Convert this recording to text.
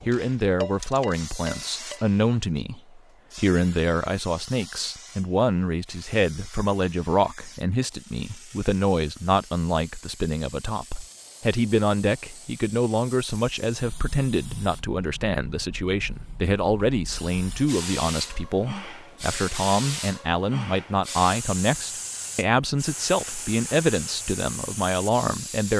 Here and there were flowering plants, unknown to me. Here and there I saw snakes, and one raised his head from a ledge of rock and hissed at me with a noise not unlike the spinning of a top. Had he been on deck, he could no longer so much as have pretended not to understand the situation. They had already slain 2 of the honest people. After Tom and Alan, might not I come next? My absence itself be an evidence to them of my alarm and their